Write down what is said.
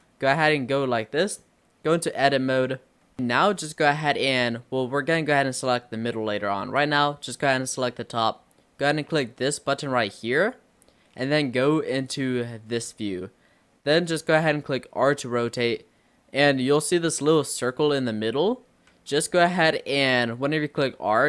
go ahead and go like this. Go into edit mode. Now just go ahead and, well, we're going to go ahead and select the middle later on. Right now, just go ahead and select the top. Go ahead and click this button right here. And then go into this view. Then just go ahead and click R to rotate. And you'll see this little circle in the middle. Just go ahead and whenever you click R,